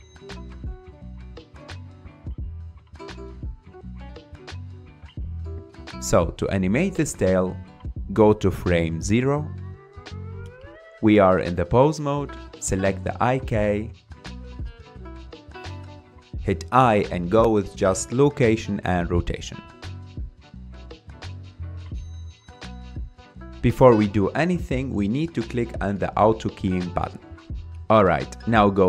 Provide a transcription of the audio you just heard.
So to animate this tail, go to frame 0. We are in the pose mode, select the IK, hit I and go with just location and rotation. Before we do anything, we need to click on the auto keying button. Alright, now go